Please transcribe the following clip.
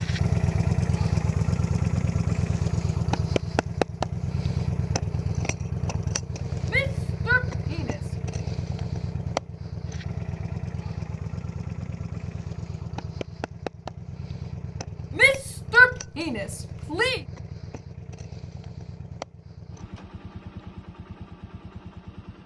Penis, please!